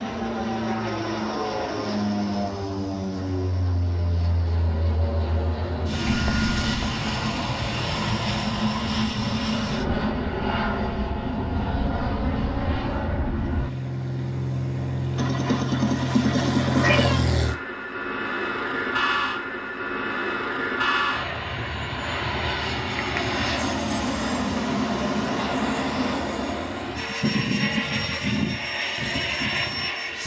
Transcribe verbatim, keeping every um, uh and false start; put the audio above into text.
(no speech)